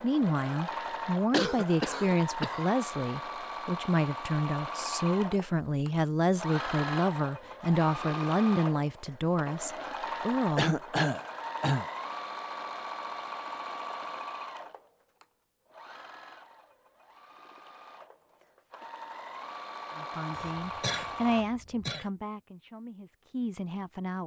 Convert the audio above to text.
Meanwhile, warned by the experience with Leslie, which might have turned out so differently had Leslie played lover and offered London life to Doris, Earl... Fontaine, and I asked him to come back and show me his keys in half an hour.